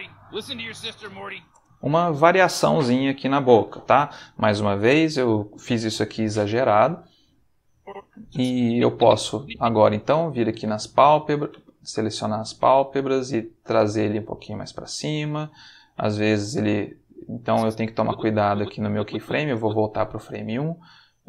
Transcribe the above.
Listen to your sister, Morty. Uma variaçãozinha aqui na boca, tá? Mais uma vez, eu fiz isso aqui exagerado. E eu posso agora, então, vir aqui nas pálpebras, selecionar as pálpebras e trazer ele um pouquinho mais para cima. Às vezes ele... Então eu tenho que tomar cuidado aqui no meu keyframe, eu vou voltar para o frame 1.